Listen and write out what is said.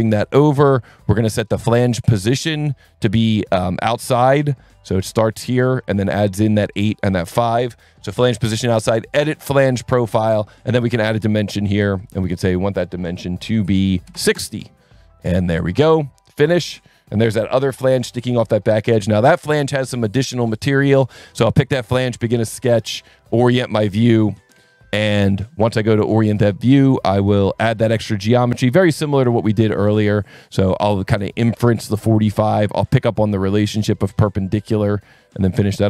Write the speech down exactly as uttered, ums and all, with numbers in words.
that over. We're going to set the flange position to be um, outside. So it starts here and then adds in that eight and that five. So flange position outside, edit flange profile, and then we can add a dimension here, and we can say we want that dimension to be sixty. And there we go, finish. And there's that other flange sticking off that back edge. Now that flange has some additional material. So I'll pick that flange, begin a sketch, orient my view. And once I go to orient that view, I will add that extra geometry, very similar to what we did earlier. So I'll kind of inference the forty-five. I'll pick up on the relationship of perpendicular and then finish that